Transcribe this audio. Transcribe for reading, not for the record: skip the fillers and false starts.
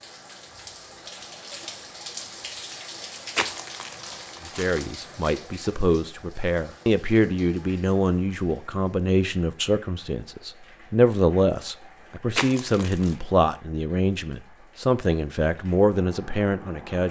Fairies might be supposed to prepare. It appeared to you to be no unusual combination of circumstances. Nevertheless, I perceived some hidden plot in the arrangement. Something, in fact, more than is apparent on a casual